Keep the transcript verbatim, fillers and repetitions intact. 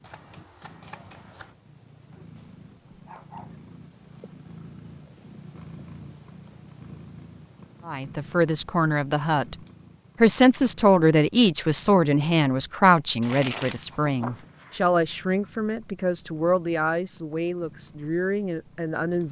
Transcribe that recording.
At the furthest corner of the hut. Her senses told her that each, with sword in hand, was crouching, ready for the spring. Shall I shrink from it because to worldly eyes the way looks dreary and uninviting?